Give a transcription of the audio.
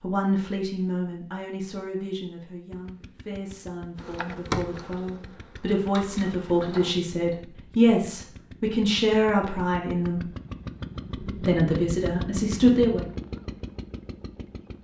For one fleeting moment I only saw a vision of her young, fair son born before the foe, but her voice never faltered as she said, "Yes, we can share our pride in them." Then at the visitor as he stood there waiting.